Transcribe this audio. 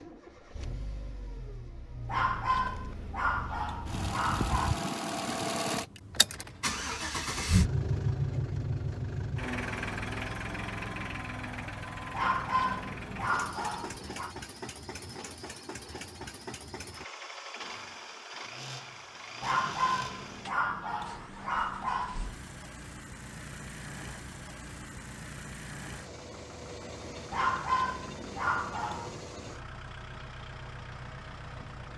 (no speech)